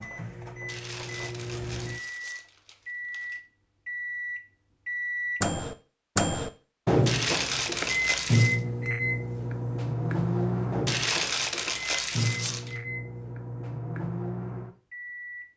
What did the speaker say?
(no speech)